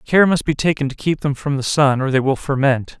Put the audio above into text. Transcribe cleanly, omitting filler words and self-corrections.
Care must be taken to keep them from the sun or they will ferment.